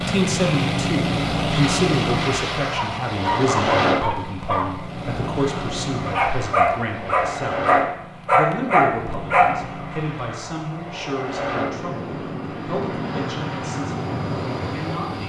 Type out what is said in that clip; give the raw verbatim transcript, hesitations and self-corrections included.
In eighteen seventy-two, considerable disaffection having arisen in the Republican Party at the course pursued by President Grant of the South, the liberal Republicans, headed by Sumner, Schurz, and Trumbull, held a convention at Cincinnati and nominated